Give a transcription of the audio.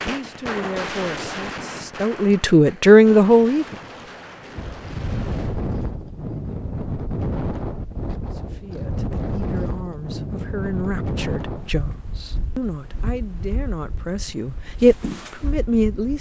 These two therefore sat stoutly to it during the whole evening. Sophia to the eager arms of her enraptured Jones. I dare not press you, yet permit me at least